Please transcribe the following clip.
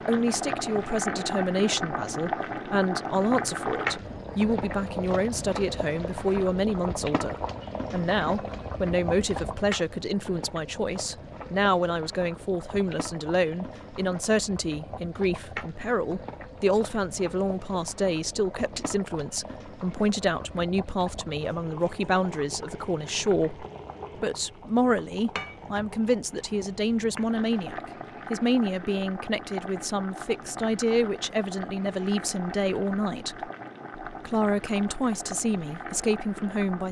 Only stick to your present determination, Basil, and I'll answer for it. You will be back in your own study at home before you are many months older. And now, when no motive of pleasure could influence my choice, now when I was going forth homeless and alone, in uncertainty, in grief, in peril, the old fancy of long past days still kept its influence and pointed out my new path to me among the rocky boundaries of the Cornish shore. But morally, I am convinced that he is a dangerous monomaniac, his mania being connected with some fixed idea which evidently never leaves him day or night. Clara came twice to see me, escaping from home by